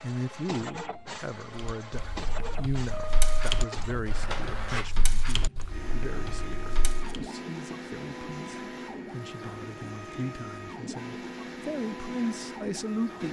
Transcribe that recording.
And if you ever were a duck, you know that was very severe punishment indeed. Very severe. She's a fairy prince. And she bowed again 3 times and said, "Fairy prince, I salute thee."